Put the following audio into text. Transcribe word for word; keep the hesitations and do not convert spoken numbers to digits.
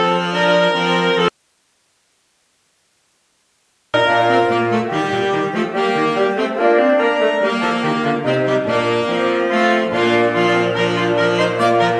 (no speech)